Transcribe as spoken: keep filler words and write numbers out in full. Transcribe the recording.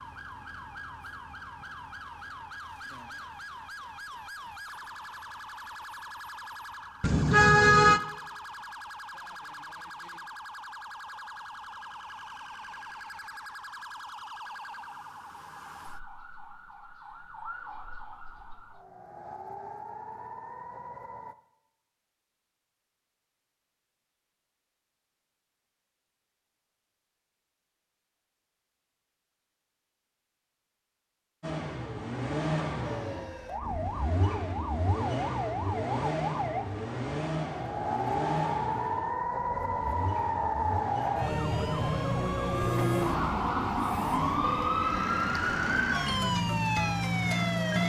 (no speech)